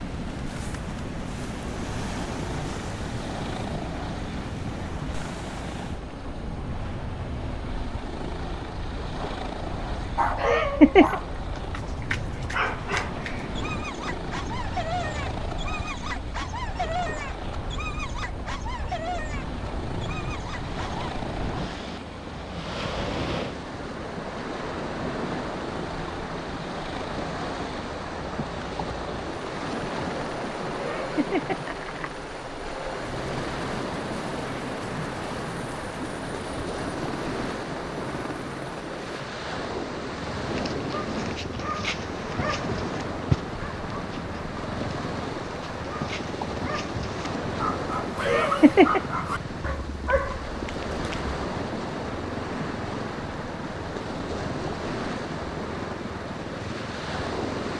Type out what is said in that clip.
(no speech)